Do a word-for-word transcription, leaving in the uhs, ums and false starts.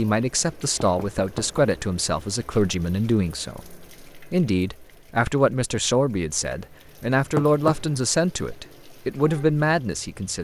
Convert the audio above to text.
he might accept the stall without discredit to himself as a clergyman in doing so. Indeed, after what Mister Sorby had said, and after Lord Lufton's assent to it, it would have been madness, he considered,